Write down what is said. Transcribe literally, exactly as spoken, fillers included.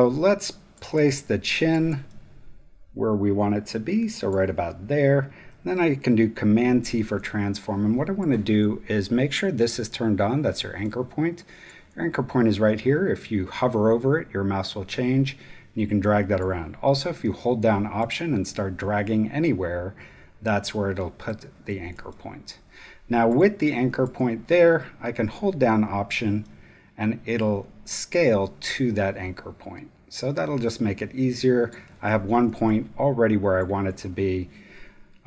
So let's place the chin where we want it to be, so right about there. Then I can do Command T for transform, and what I want to do is make sure this is turned on. That's your anchor point. Your anchor point is right here. If you hover over it, your mouse will change, and you can drag that around. Also, if you hold down Option and start dragging anywhere, that's where it'll put the anchor point. Now with the anchor point there, I can hold down Option and it'll scale to that anchor point. So that'll just make it easier. I have one point already where I want it to be.